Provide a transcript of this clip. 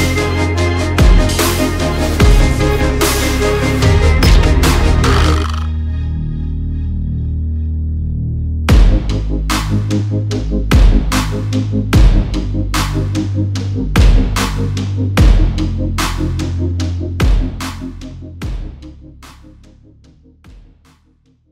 (no speech)